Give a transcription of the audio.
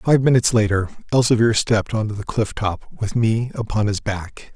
5 minutes later, Elsevier stepped onto the cliff top with me upon his back.